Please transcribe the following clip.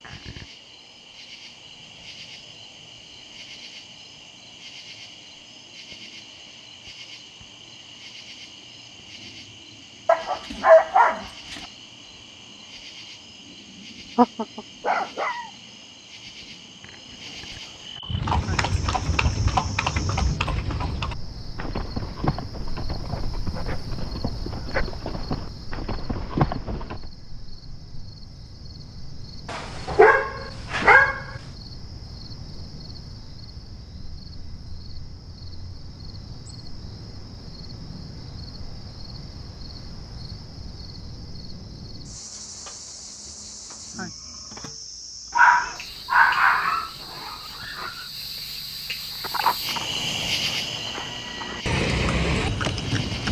(no speech)